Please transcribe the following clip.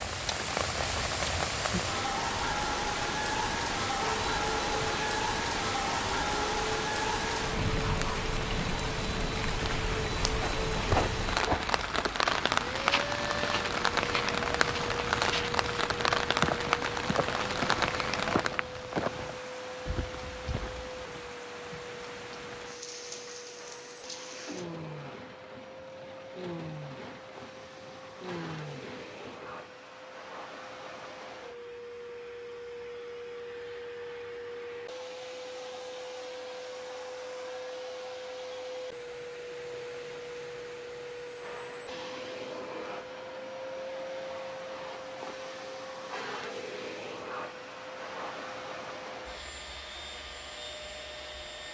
(no speech)